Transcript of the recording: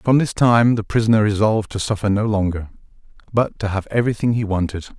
From this time, the prisoner resolved to suffer no longer, but to have everything he wanted.